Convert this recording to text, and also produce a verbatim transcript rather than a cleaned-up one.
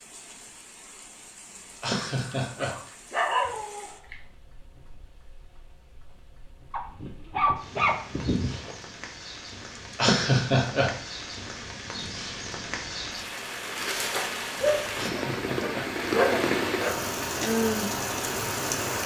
mm.